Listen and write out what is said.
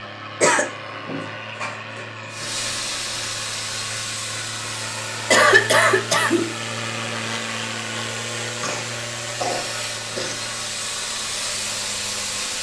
(no speech)